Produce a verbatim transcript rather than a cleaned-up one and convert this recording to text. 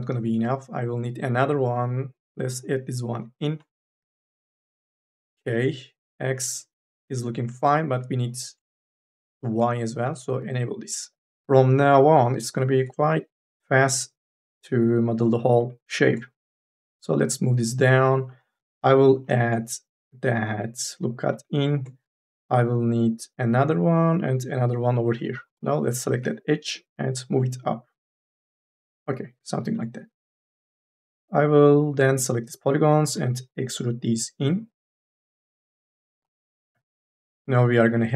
going to be enough. I will need another one. Let's add this one in. Okay, X is looking fine, but we need Y as well, so enable this. From now on, it's going to be quite fast to model the whole shape. So let's move this down. I will add that loop cut in. I will need another one and another one over here. Now let's select that edge and move it up. Okay, something like that. I will then select these polygons and extrude these in. Now we are going to